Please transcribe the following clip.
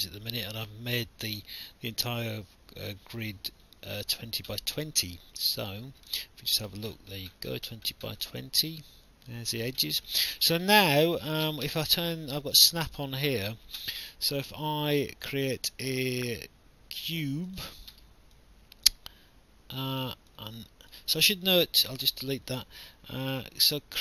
at the minute, and I've made the entire grid 20 by 20. So if we just have a look, there you go, 20 by 20. There's the edges. So now if I turn, I've got snap on here, so if I create a cube, and so I should note, I'll just delete that, so